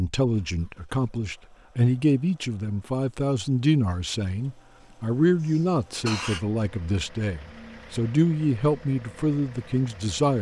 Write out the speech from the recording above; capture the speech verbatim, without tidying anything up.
intelligent, accomplished, and he gave each of them five thousand dinars, saying, I reared you not save for the like of this day. So do ye help me to further the king's desire